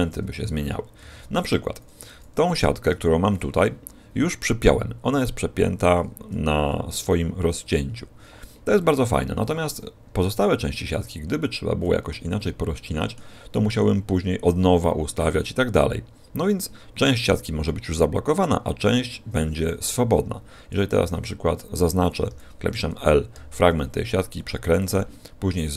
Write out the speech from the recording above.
by się zmieniały. Na przykład tą siatkę, którą mam tutaj, już przypiąłem. Ona jest przepięta na swoim rozcięciu. To jest bardzo fajne, natomiast pozostałe części siatki, gdyby trzeba było jakoś inaczej porozcinać, to musiałbym później od nowa ustawiać i tak dalej. No więc część siatki może być już zablokowana, a część będzie swobodna. Jeżeli teraz na przykład zaznaczę klawiszem L fragment tej siatki, przekręcę, później